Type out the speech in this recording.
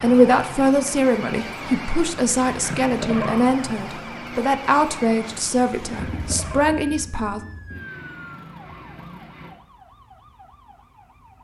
and without further ceremony, he pushed aside the skeleton and entered. But that outraged servitor sprang in his path